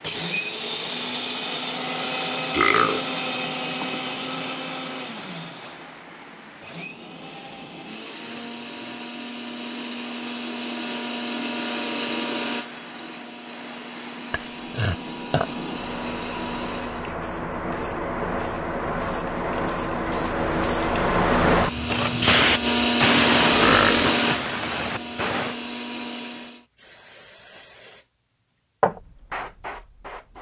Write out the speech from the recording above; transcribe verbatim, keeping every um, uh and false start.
(no speech)